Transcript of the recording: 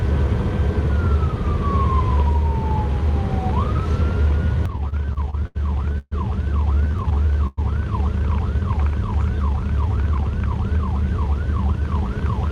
(no speech)